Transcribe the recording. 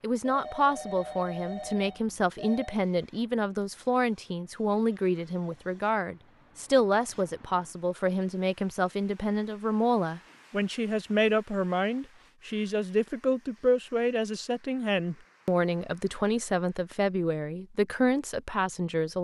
It was not possible for him to make himself independent even of those Florentines who only greeted him with regard. Still less was it possible for him to make himself independent of Romola. When she has made up her mind, she is as difficult to persuade as a setting hen. Morning of the 27th of February, the currents of passengers